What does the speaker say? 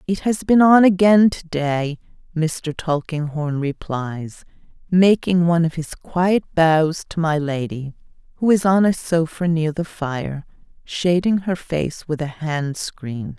"It has been on again today," Mr. Tulkinghorn replies, making one of his quiet bows to my lady, who is on a sofa near the fire, shading her face with a hand screen.